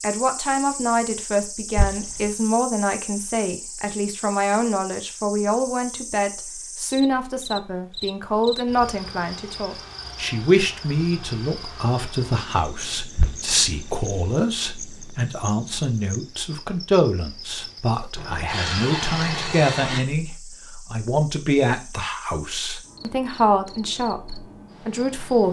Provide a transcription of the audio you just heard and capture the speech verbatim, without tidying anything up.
At what time of night it first began is more than I can say, at least from my own knowledge, for we all went to bed soon after supper, being cold and not inclined to talk. She wished me to look after the house, to see callers, and answer notes of condolence. But I had no time to gather any. I want to be at the house. Something hard and sharp, and drew it forth